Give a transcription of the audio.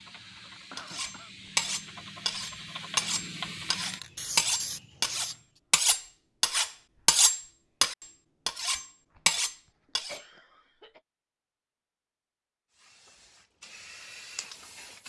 (no speech)